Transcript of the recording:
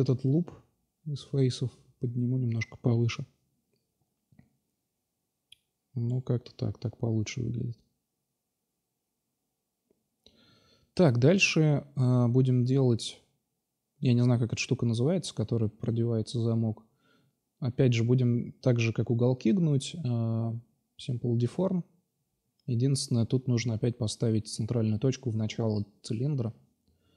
Этот луп из фейсов подниму немножко повыше. Ну, как-то так получше выглядит. Так, дальше будем делать, я не знаю, как эта штука называется, которая продевается замок. Опять же, будем так же, как уголки гнуть, Simple Deform. Единственное, тут нужно опять поставить центральную точку в начало цилиндра.